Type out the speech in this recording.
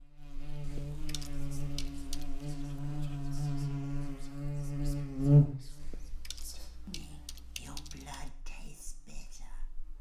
(no speech)